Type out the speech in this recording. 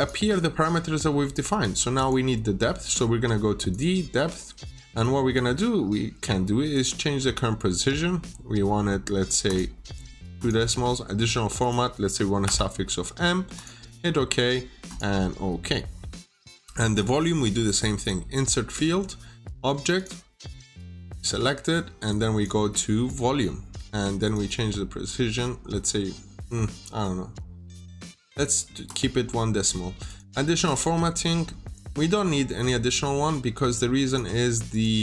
appear the parameters that we've defined. So now we need the depth. So we're going to go to D, depth. And what we're going to do, we can do is change the current position. We want it, let's say 2 decimals, additional format. Let's say we want a suffix of M, hit OK and OK. And the volume, we do the same thing. Insert field, object, select it, and then we go to volume. And then we change the precision. Let's say, I don't know. Let's keep it 1 decimal. Additional formatting, we don't need any additional one because the reason is the